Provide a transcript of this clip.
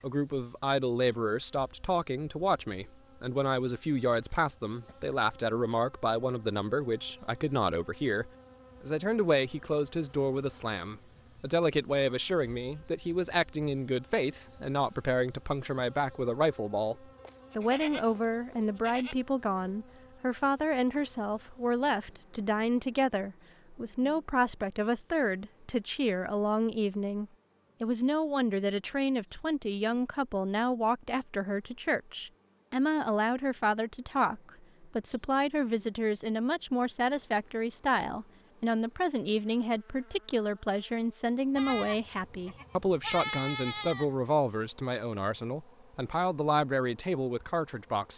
A group of idle laborers stopped talking to watch me, and when I was a few yards past them, they laughed at a remark by one of the number, which I could not overhear. As I turned away, he closed his door with a slam, a delicate way of assuring me that he was acting in good faith and not preparing to puncture my back with a rifle ball. The wedding over and the bride people gone, her father and herself were left to dine together, with no prospect of a third to cheer a long evening. It was no wonder that a train of 20 young couple now walked after her to church. Emma allowed her father to talk, but supplied her visitors in a much more satisfactory style, and on the present evening had particular pleasure in sending them away happy. A couple of shotguns and several revolvers to my own arsenal, and piled the library table with cartridge boxes.